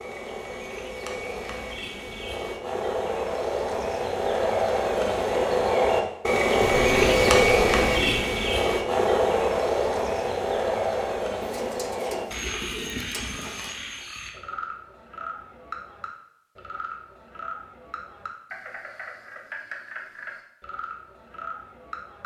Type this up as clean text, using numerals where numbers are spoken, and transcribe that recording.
(no speech)